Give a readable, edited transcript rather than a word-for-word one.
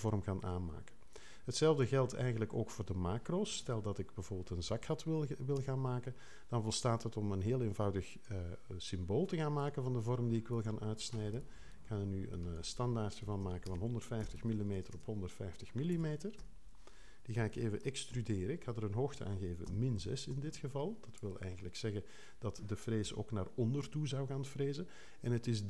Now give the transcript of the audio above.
vorm gaan aanmaken. Hetzelfde geldt eigenlijk ook voor de macro's. Stel dat ik bijvoorbeeld een zakgat wil gaan maken, dan volstaat het om een heel eenvoudig symbool te gaan maken van de vorm die ik wil gaan uitsnijden. Ik ga er nu een standaardje van maken van 150 mm op 150 mm. Die ga ik even extruderen. Ik ga er een hoogte aan geven, -6 in dit geval. Dat wil eigenlijk zeggen dat de frees ook naar onder toe zou gaan frezen. En het is